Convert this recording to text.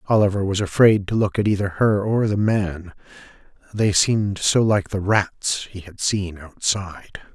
Oliver was afraid to look at either her or the man. They seemed so like the rats he had seen outside.